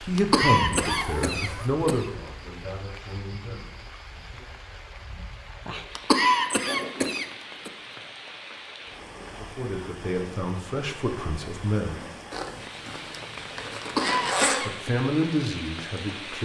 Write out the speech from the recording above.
You can't interfere. No other. Reported that they had found fresh footprints of men. But famine and disease have